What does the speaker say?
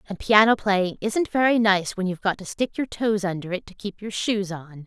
And piano playing isn't very nice when you've got to stick your toes under it to keep your shoes on.